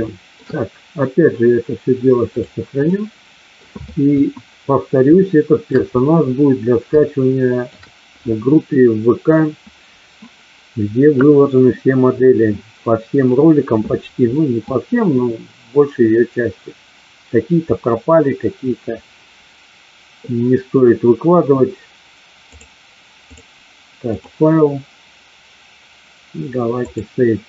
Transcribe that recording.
Так, опять же я это все дело сейчас сохраню. И повторюсь, этот персонаж будет для скачивания в группе ВК, где выложены все модели по всем роликам почти, ну не по всем, но большей ее части. Какие-то пропали, какие-то не стоит выкладывать. Так, файл. И давайте сейв.